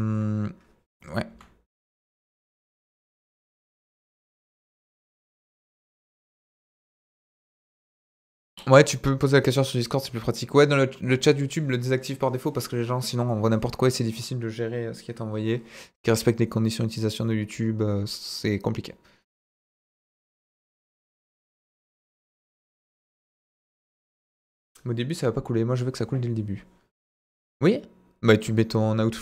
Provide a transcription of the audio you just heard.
Ouais. Ouais, tu peux poser la question sur Discord, c'est plus pratique. Ouais, dans le chat YouTube, le désactive par défaut parce que les gens, sinon, envoient n'importe quoi et c'est difficile de gérer ce qui est envoyé. Qui respecte les conditions d'utilisation de YouTube, c'est compliqué. Au début, ça va pas couler. Moi, je veux que ça coule dès le début. Oui? Bah, tu mets ton outflow.